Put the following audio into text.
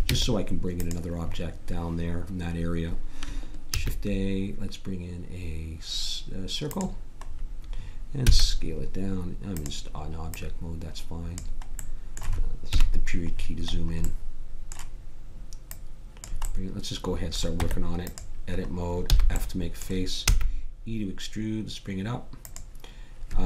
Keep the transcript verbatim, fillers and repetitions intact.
just so I can bring in another object down there in that area. Shift A, let's bring in a, a circle and scale it down. I'm in just on object mode, that's fine. Uh, let's hit the period key to zoom in. Bring it, let's just go ahead and start working on it. Edit mode, F to make face, E to extrude, let's bring it up.